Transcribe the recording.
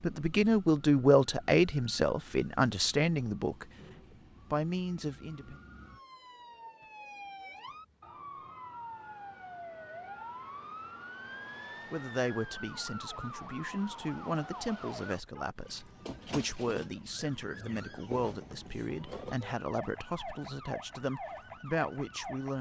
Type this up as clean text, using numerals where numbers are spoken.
that the beginner will do well to aid himself in understanding the book by means of independent... whether they were to be sent as contributions to one of the temples of Aesculapius, which were the centre of the medical world at this period and had elaborate hospitals attached to them, about which we learn